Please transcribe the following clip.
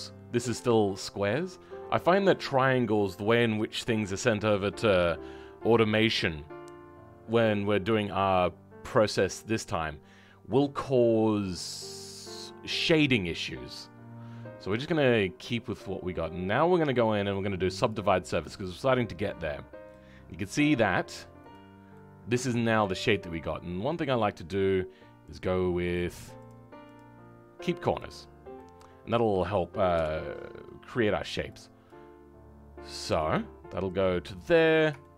this is still squares. I find that triangles, the way in which things are sent over to automation when we're doing our process this time, will cause shading issues. So we're just going to keep with what we got. Now we're going to go in and we're going to do subdivide surface because we're starting to get there. You can see that this is now the shape that we got. And one thing I like to do is go with keep corners. And that'll help create our shapes. So that'll go to there.